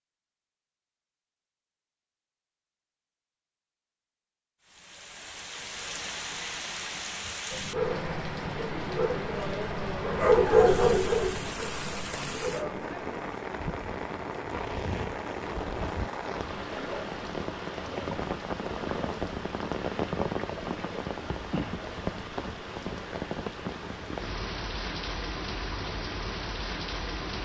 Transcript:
(no speech)